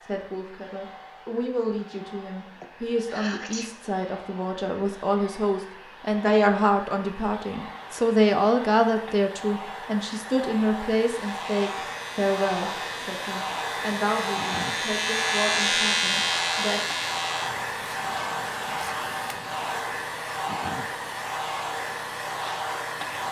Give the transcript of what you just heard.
said Wolfkeller. "We will lead you to him. He is on the east side of the water with all his host, and they are hard on departing." So they all gathered thereto, and she stood in her place and spake, "Farewell," said he, "and thou, Helena, take this word in partner, that